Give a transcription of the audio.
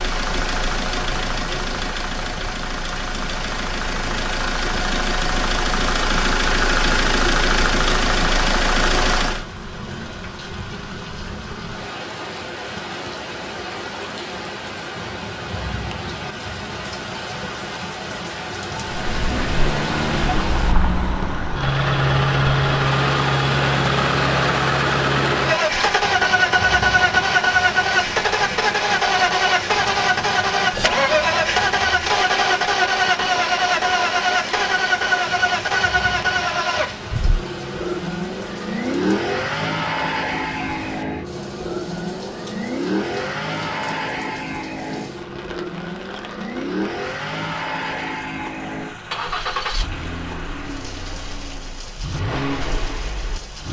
(no speech)